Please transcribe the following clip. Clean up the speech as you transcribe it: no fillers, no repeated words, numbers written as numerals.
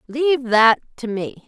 Leave that to me.